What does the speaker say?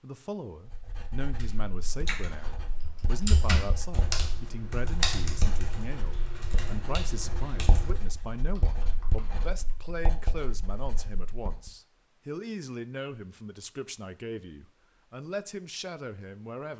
The follower, knowing his man was safe for an hour, was in the bar outside, eating bread and cheese and drinking ale, and Bryce's surprise was witnessed by no one. "The best plain-clothes man onto him at once. He'll easily know him from the description I gave you, and let him shadow him wherever